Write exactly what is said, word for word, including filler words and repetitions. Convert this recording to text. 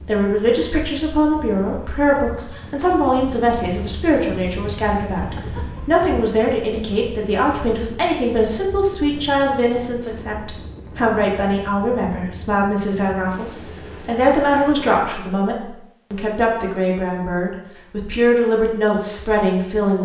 There were religious pictures upon the bureau, prayer books, and some volumes of essays of a spiritual nature were scattered about. Nothing was there to indicate that the occupant was anything but a simple, sweet child of innocence, except... "All right, Bunny, I'll remember," smiled Missus Van Raffles. And there the matter was dropped for the moment, kept up the grey brown bird, with pure deliberate notes spreading, filling